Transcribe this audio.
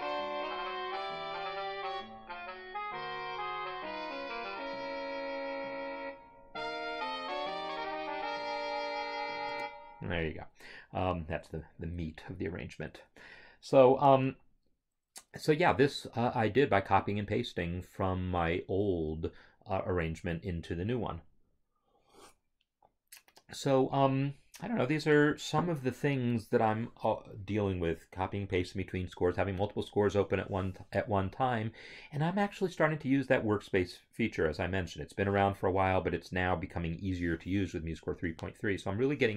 There you go. That's the meat of the arrangement. So yeah, this I did by copying and pasting from my old arrangement into the new one. So I don't know, these are some of the things that I'm dealing with, copying and pasting between scores, having multiple scores open at one time, and I'm actually starting to use that workspace feature, as I mentioned. It's been around for a while, but it's now becoming easier to use with MuseScore 3.3, so I'm really getting